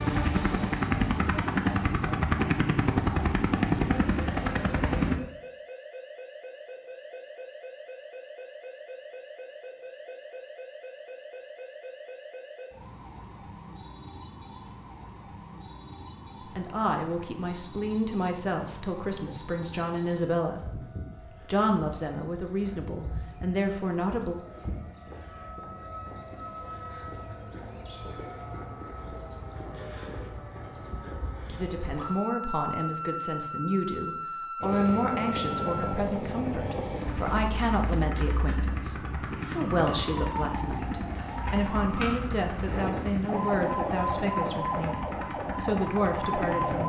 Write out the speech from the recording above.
And I will keep my spleen to myself till Christmas brings John and Isabella. John loves Emma with a reasonable, and therefore not a that depend more upon Emma's good sense than you do, or am more anxious for her present comfort, for I cannot lament the acquaintance. How well she looked last night! And upon pain of death that thou say no word that thou spakest with me. So the dwarf departed from